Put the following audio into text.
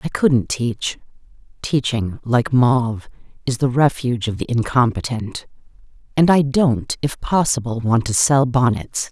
I couldn't teach. Teaching, like Mauve, is the refuge of the incompetent. And I don't, if possible, want to sell bonnets.